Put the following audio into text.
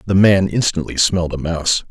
The man instantly smelled a mouse.